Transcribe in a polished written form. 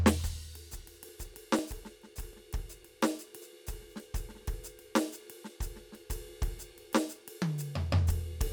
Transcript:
(no speech)